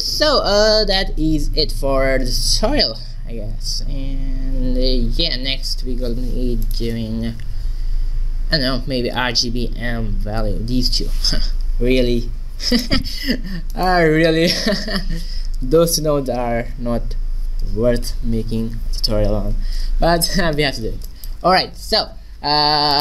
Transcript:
So that is it for the soil, I guess. And yeah, next we're gonna be doing, I don't know, maybe RGB and value, these two. Really really those nodes are not worth making a tutorial on, but we have to do it. Alright, so